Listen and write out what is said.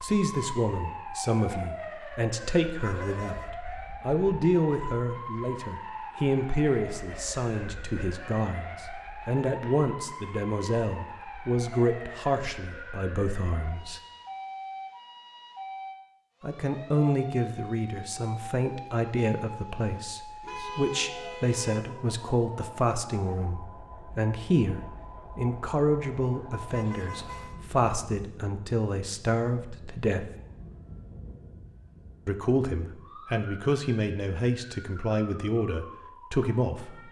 Seize this woman, some of you, and take her without. I will deal with her later. He imperiously signed to his guards, and at once the demoiselle was gripped harshly by both arms. I can only give the reader some faint idea of the place, which, they said, was called the fasting room, and here incorrigible offenders fasted until they starved to death. Recalled him, and because he made no haste to comply with the order, took him off